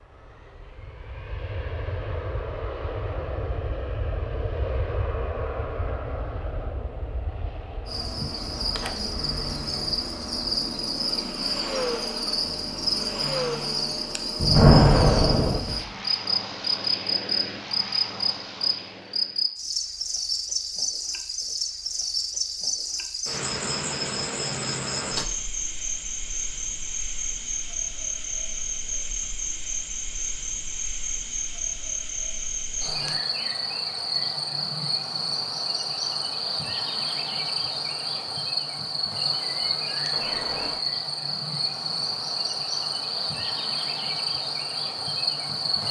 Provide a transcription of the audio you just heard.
(no speech)